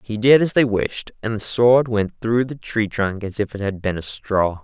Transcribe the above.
He did as they wished, and the sword went through the tree trunk as if it had been a straw.